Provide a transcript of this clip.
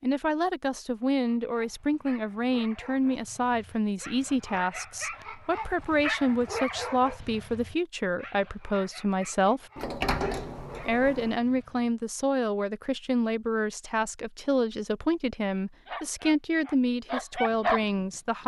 And if I let a gust of wind or a sprinkling of rain turn me aside from these easy tasks, what preparation would such sloth be for the future? I proposed to myself. Arid and unreclaimed the soil where the Christian laborer's task of tillage is appointed him, the scantier the meed his toil brings, the